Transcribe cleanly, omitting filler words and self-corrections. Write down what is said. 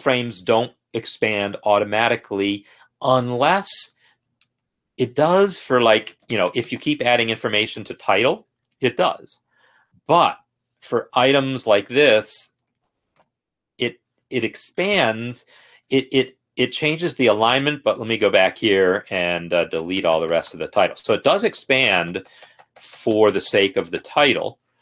frames don't expand automatically unless it does for, like, you know, if you keep adding information to title, it does. But for items like this, it expands, it changes the alignment, but let me go back here and delete all the rest of the title. So it does expand for the sake of the title,